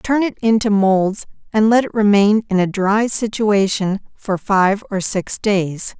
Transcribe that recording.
Turn it into molds and let it remain in a dry situation for 5 or 6 days.